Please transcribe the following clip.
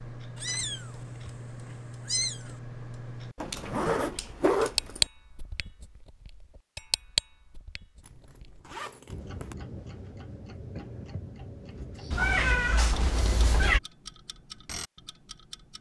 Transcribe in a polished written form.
(no speech)